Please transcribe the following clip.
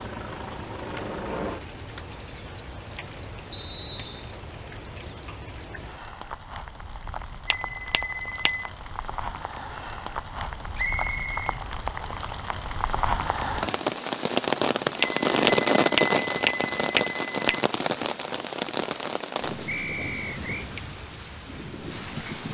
(no speech)